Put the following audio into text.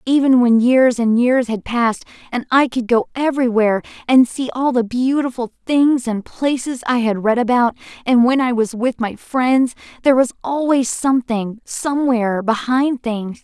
even when years and years had passed and I could go everywhere and see all the beautiful things and places I had read about, and when I was with my friends, there was always something, somewhere behind things.